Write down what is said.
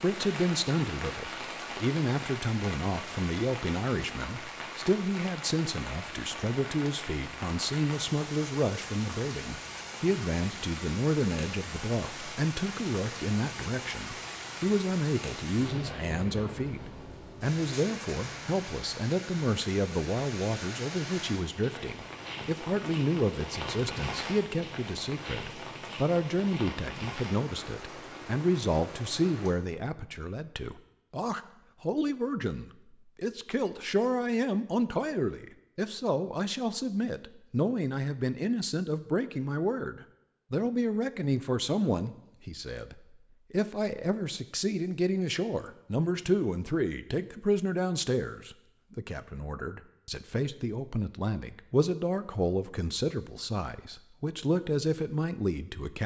Fritz had been stunned a little. Even after tumbling off from the yelping Irishman, still he had sense enough to struggle to his feet on seeing the smugglers rush from the building. He advanced to the northern edge of the bluff and took a look in that direction. He was unable to use his hands or feet, and was therefore helpless and at the mercy of the wild waters over which he was drifting. If Hartley knew of its existence, he had kept it a secret, but our German detective had noticed it, and resolved to see where the aperture led to. "Ach, Holy Virgin! It's kilt, sure I am, entirely. If so, I shall submit, knowing I have been innocent of breaking my word. There'll be a reckoning for someone," he said, "if I ever succeed in getting ashore." "Numbers 2 and 3, take the prisoner downstairs," the captain ordered. As it faced the open Atlantic was a dark hole of considerable size, which looked as if it might lead to a cabin.